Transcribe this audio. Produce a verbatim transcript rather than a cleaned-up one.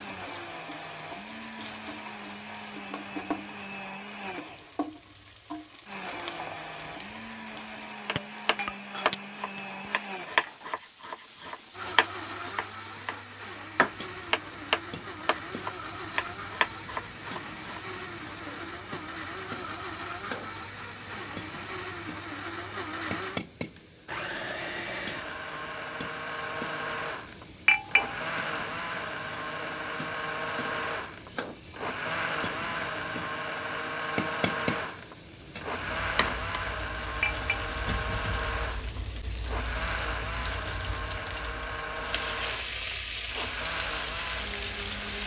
(no speech)